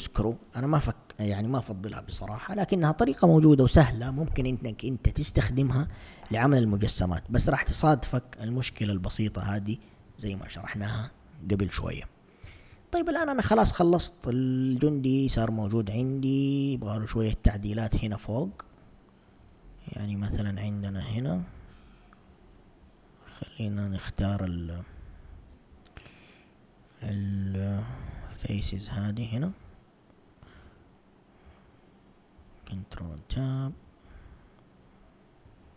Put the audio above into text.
سكرو. أنا ما أفضلها بصراحة، لكنها طريقة موجودة وسهلة ممكن إنك أنت تستخدمها لعمل المجسمات، بس راح تصادفك المشكلة البسيطة هذه زي ما شرحناها قبل شوية. طيب الآن أنا خلاص خلصت الجندي، صار موجود عندي، يبغاله شوية تعديلات هنا فوق. يعني مثلا عندنا هنا خلينا نختار الفيسز هذه هنا، كنترول تاب،